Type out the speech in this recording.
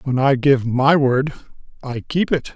When I give my word, I keep it.